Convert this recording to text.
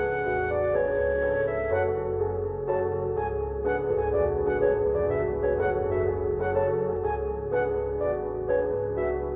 (no speech)